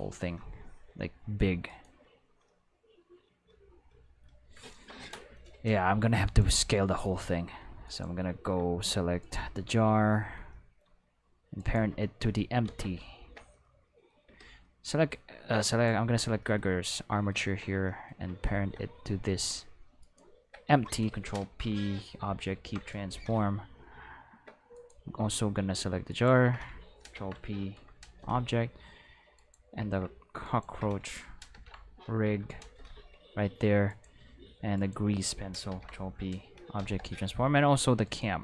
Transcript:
whole thing, like big. Yeah, I'm gonna have to scale the whole thing. So I'm gonna go select the jar and parent it to the empty. I'm gonna select Gregor's armature here and parent it to this empty. Control P, object, keep transform. I'm also gonna select the jar, Control P, object, and the cockroach rig right there, and the grease pencil, Control P, object, keep transform, and also the cam